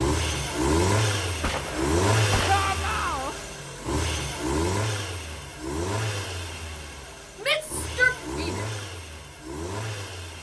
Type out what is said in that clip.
(no speech)